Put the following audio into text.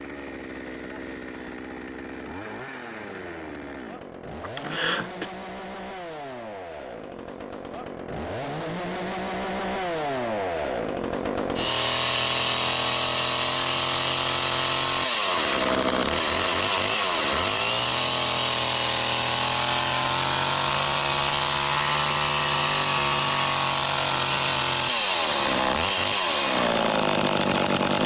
(no speech)